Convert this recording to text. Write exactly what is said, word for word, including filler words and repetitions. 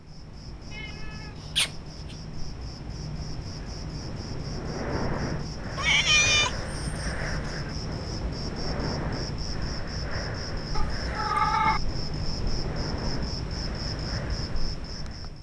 (no speech)